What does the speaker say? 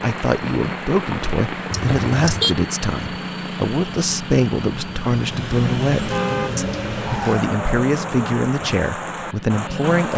I thought you a broken toy that had lasted its time, a worthless spangle that was tarnished and thrown away." Before the imperious figure in the chair, with an imploring